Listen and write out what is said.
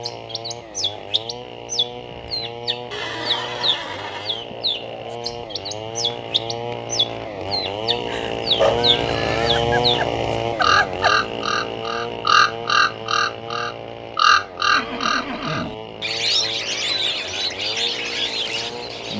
(no speech)